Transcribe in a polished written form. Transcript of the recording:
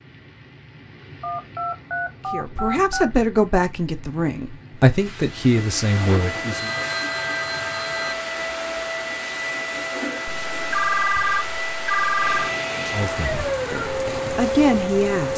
Here, perhaps I'd better go back and get the ring. I think that here the same word is... Again he asked.